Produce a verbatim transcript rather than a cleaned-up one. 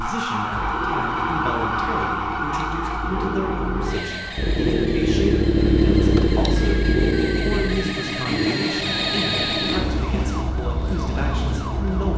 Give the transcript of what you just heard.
musician at the time involuntarily introduced into their conversation the innovation that also or used this combination in practically against people accused of actions no